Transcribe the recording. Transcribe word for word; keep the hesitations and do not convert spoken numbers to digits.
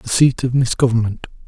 the seat of misgovernment.